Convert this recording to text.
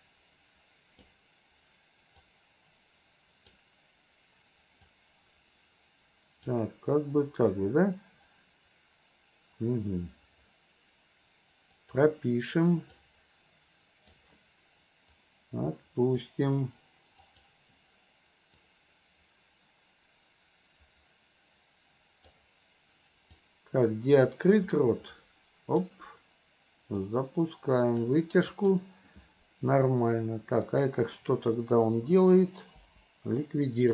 Так, как бы, да? Угу. Пропишем. Отпустим. Так, где открыт рот? Оп. Запускаем вытяжку. Нормально. Так, а это что тогда он делает? Ликвидируем.